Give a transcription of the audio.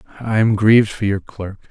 I am grieved for your clerk.